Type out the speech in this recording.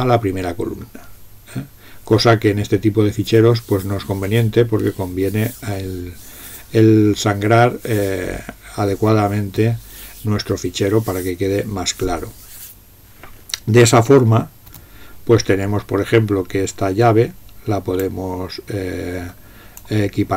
a la primera columna, cosa que en este tipo de ficheros pues no es conveniente, porque conviene el sangrar adecuadamente nuestro fichero para que quede más claro. De esa forma pues tenemos, por ejemplo, que esta llave la podemos equipar